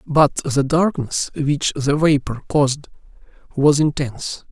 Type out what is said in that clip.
but the darkness which the vapor caused was intense.